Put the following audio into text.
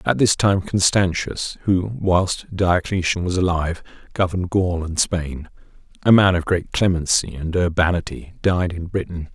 At this time Constantius, who, whilst Diocletian was alive, governed Gaul and Spain, a man of great clemency and urbanity, died in Britain,